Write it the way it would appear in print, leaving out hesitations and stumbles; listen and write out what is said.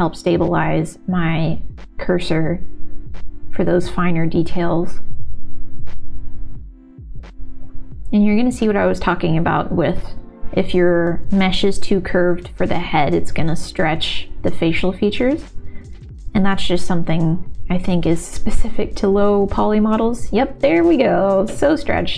help stabilize my cursor for those finer details. And you're gonna see what I was talking about with, if your mesh is too curved for the head, it's gonna stretch the facial features. And that's just something I think is specific to low poly models. Yep, there we go, so stretched.